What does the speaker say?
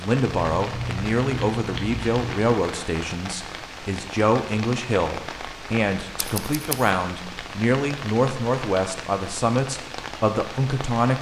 Lindaboro and nearly over the Reedville Railroad stations is Joe English Hill, and to complete the round, nearly north-northwest are the summits of the Unkatonic